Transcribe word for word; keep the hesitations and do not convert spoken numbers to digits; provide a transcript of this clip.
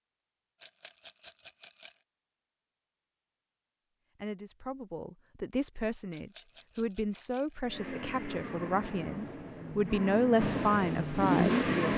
And it is probable that this personage, who had been so precious a capture for the ruffians, would be no less fine a prize for the